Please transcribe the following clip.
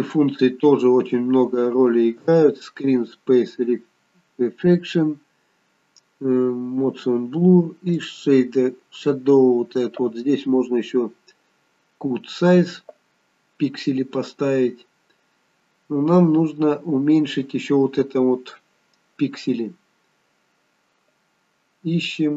функции тоже очень много роли играют. Screen Space Reflection, Motion Blur и Shader, Shadow. Вот это вот здесь можно еще Cut Size, пиксели поставить. Но нам нужно уменьшить еще вот это вот пиксели. Ищем